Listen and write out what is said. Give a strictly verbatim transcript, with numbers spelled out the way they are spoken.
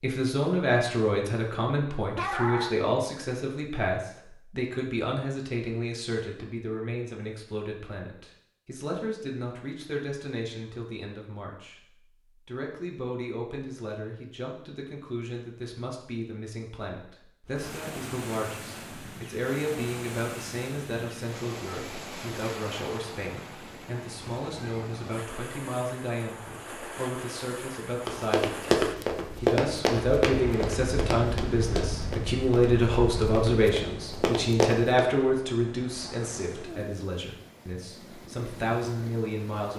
If the zone of asteroids had a common point through which they all successively passed, they could be unhesitatingly asserted to be the remains of an exploded planet. His letters did not reach their destination until the end of March. Directly Bodhi opened his letter, he jumped to the conclusion that this must be the missing planet. Thesda is the largest, its area being about the same as that of Central Europe, without Russia or Spain, and the smallest known is about twenty miles in diameter, or with a surface about the size of it. He thus, without giving an excessive time to the business, accumulated a host of observations, which he intended afterwards to reduce and sift at his leisure. It is some thousand million miles